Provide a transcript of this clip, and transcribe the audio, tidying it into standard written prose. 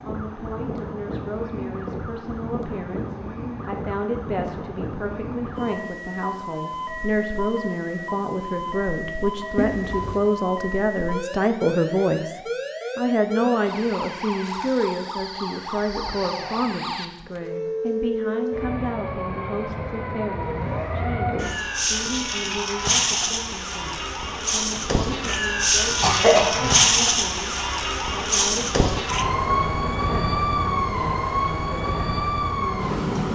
On the point of Nurse Rosemary's personal appearance, I found it best to be perfectly frank with the household. Nurse Rosemary fought with her throat, which threatened to close altogether and stifle her voice. I had no idea of seeming curious as to your private correspondence, Miss Gray. And behind come galloping the hosts of fairyland, changing, beating under the yoke of circumstance. On the point of Nurse Rosemary's personal appearance, I found it best to be perfectly frank with the household, Miss Gray.